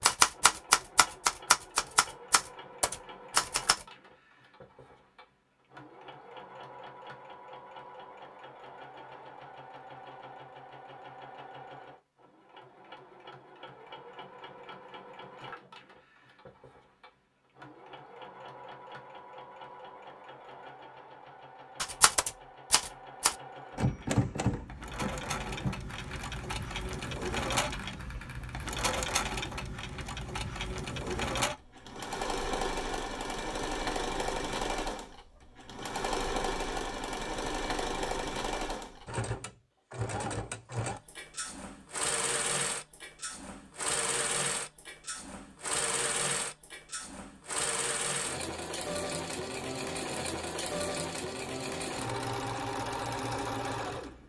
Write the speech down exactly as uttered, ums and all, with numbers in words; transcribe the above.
(no speech)